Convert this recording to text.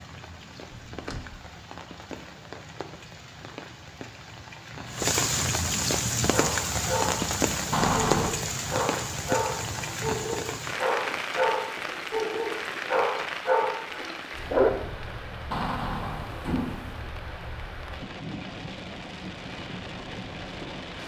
(no speech)